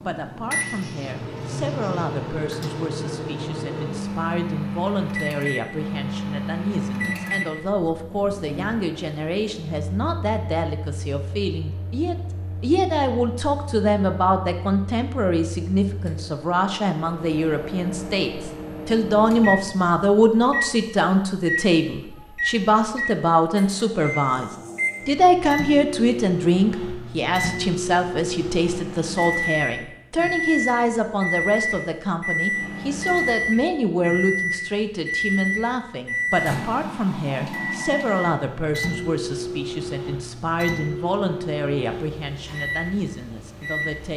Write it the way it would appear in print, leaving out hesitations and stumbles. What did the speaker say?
But apart from her, several other persons were suspicious and inspired involuntary apprehension and uneasiness. And although, of course, the younger generation has not that delicacy of feeling, yet I will talk to them about the contemporary significance of Russia among the European states. Teldoniemov's mother would not sit down to the table. She bustled about and supervised. "Did I come here to eat and drink?" he asked himself as he tasted the salt herring. Turning his eyes upon the rest of the company, he saw that many were looking straight at him and laughing. But apart from her, several other persons were suspicious and inspired involuntary apprehension and uneasiness of the table.